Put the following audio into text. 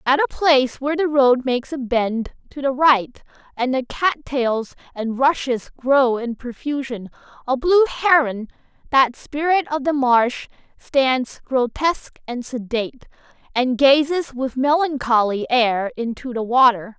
at a place where the road makes a bend to the right, and the cattails and rushes grow in profusion, a blue heron, that spirit of the marsh, stands grotesque and sedate, and gazes with melancholy air into the water.